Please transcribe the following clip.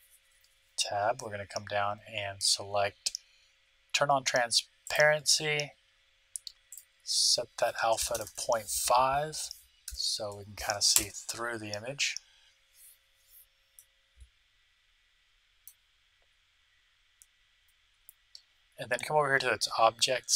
tab, we're going to come down and select turn on transparency, set that alpha to 0.5 so we can kind of see through the image. And then come over here to its object